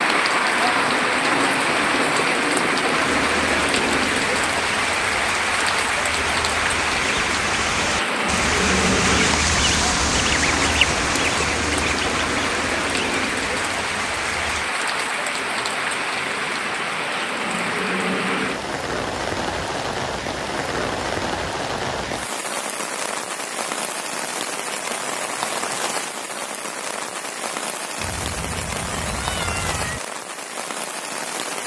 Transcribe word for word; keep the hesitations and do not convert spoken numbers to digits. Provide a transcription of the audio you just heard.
(no speech)